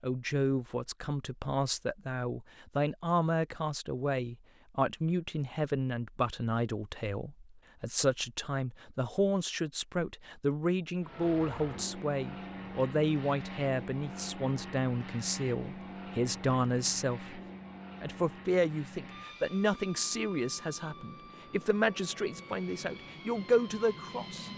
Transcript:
O Jove, what's come to pass that thou, thine armour cast away, art mute in heaven and but an idle tale? At such a time the horns should sprout, the raging bull hold sway, or they white hair beneath swan's down conceal. Here's Dana's self, and for fear you think that nothing serious has happened, if the magistrates find this out, you'll go to the cross,